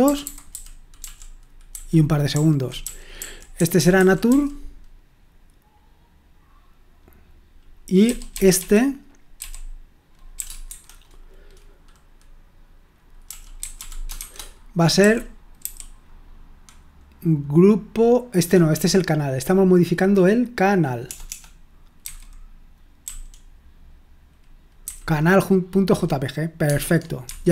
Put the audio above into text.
y un par de segundos. Este será Nature y este va a ser grupo. Este no, este es el canal. Estamos modificando el canal. Canal.jpg. Perfecto.